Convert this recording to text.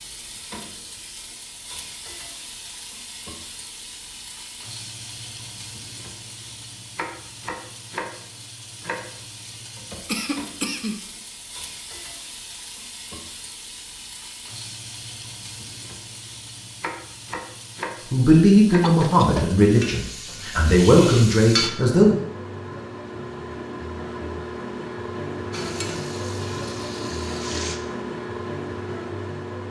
Who believed in the Mohammedan religion, and they welcomed Drake as though